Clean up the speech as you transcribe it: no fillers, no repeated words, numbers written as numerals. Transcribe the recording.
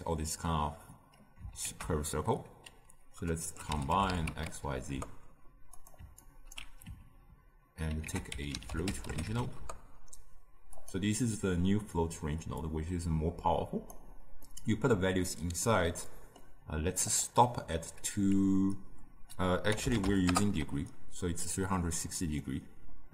all this kind of curved circle. So let's combine x, y, z and take a float range node. So this is the new float range node, which is more powerful. You put the values inside. Let's stop at 2. Actually, we're using degree, so it's 360 degree.